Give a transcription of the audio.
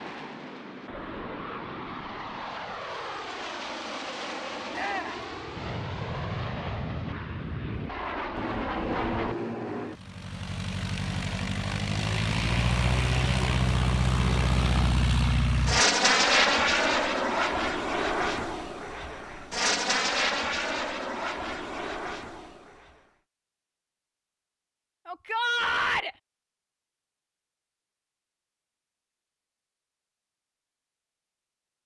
Oh, God!